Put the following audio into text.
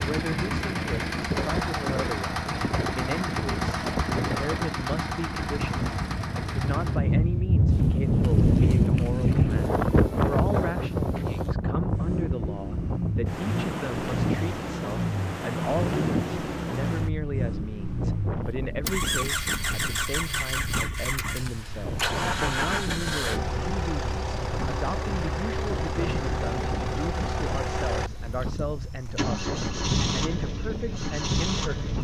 Where there is interest, private or otherwise, in any case, inheritance must be conditional, and could not by any means be capable of being a moral command. For all rational beings come under the law that each of them must treat itself as all others, never merely as means, but in every case at the same time as ends in themselves. So now enumerate 2 duties, adopting the usual division of them into duties to ourselves and to others, and into perfect and imperfect